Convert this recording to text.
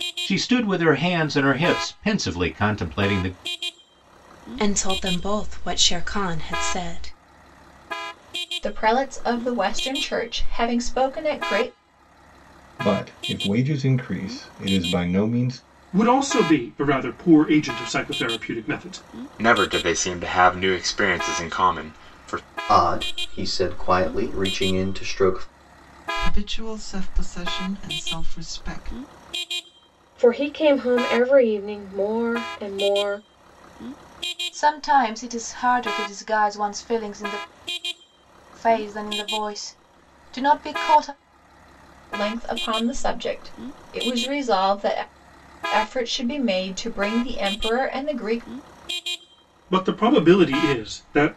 She stood with her hands on her hips, pensively contemplating the... and told them both what Shere Khan had said. The prelates of the Western Church, having spoken at great... But if wages increase, it is by no means... would also be a rather poor agent of psychotherapeutic methods. Never did they seem to have new experiences in common. Odd, he said quietly, reaching in to stroke... habitual self-possession and self-respect. For he came home every evening more and more. Sometimes it is harder to disguise one's feelings in the face than in the voice. Do not be caught up length upon the subject. It was resolved that efforts should be made to bring the emperor and the Greek... But the probability is that